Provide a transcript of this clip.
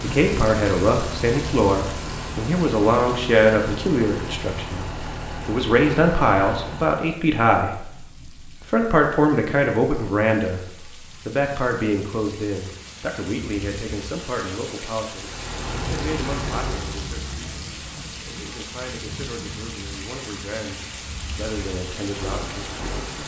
The cave part had a rough, sandy floor, and here was a long shed of peculiar construction. It was raised on piles, about 8 feet high. The front part formed a kind of open veranda, the back part being closed in. Dr. Wheatley had taken some part in local politics, which had made him unpopular with certain people, and he was inclined to consider the burglary one of revenge rather than intended robbery.